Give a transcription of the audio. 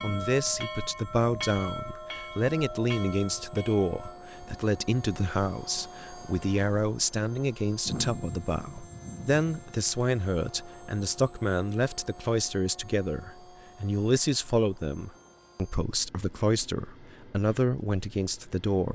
On this he put the bow down, letting it lean against the door that led into the house, with the arrow standing against the top of the bow. Then the swineherd and the stockman left the cloisters together, and Ulysses followed them. One post of the cloister, another went against the door,